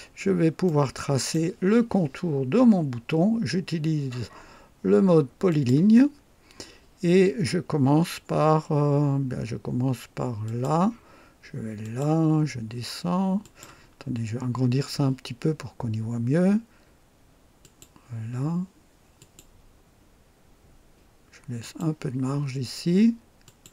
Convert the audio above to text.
Je vais pouvoir tracer le contour de mon bouton. J'utilise le mode polyligne et je commence par là. Je vais là, je descends. Attendez, je vais agrandir ça un petit peu pour qu'on y voit mieux. Voilà. Je laisse un peu de marge ici.